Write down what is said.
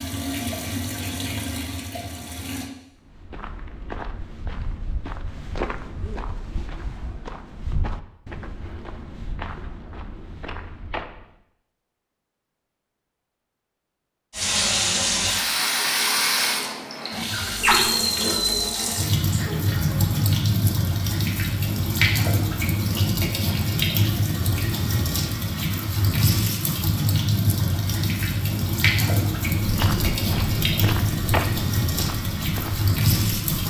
(no speech)